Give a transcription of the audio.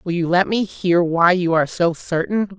Will you let me hear why you are so certain?